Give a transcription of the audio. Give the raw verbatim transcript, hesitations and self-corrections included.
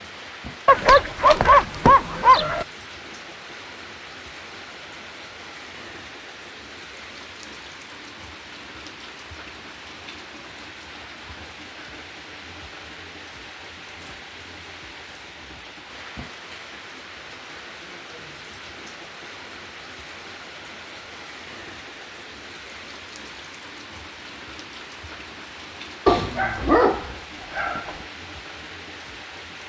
Huh?